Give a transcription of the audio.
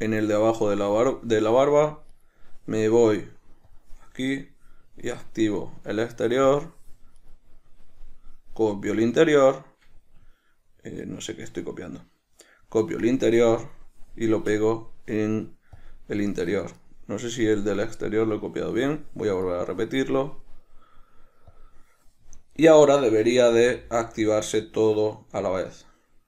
en el de abajo de la barba, me voy aquí y activo el exterior, copio el interior, no sé qué estoy copiando, copio el interior y lo pego en el interior. No sé si el del exterior lo he copiado bien, voy a volver a repetirlo. Y ahora debería de activarse todo a la vez.